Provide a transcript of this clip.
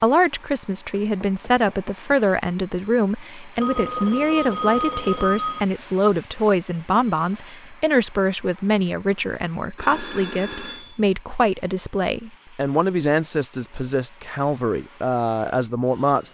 A large Christmas tree had been set up at the further end of the room, and with its myriad of lighted tapers and its load of toys and bonbons, interspersed with many a richer and more costly gift, made quite a display. And one of his ancestors possessed Calvary, as the Morte marks,